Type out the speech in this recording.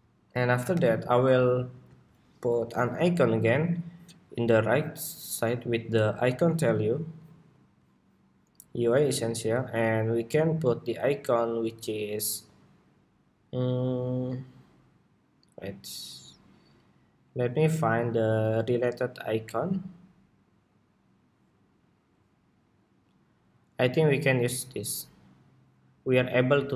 And after that I will put an icon again in the right side with the icon value UI essential, and we can put the icon which is let me find the related icon. I think we can use this. We are able to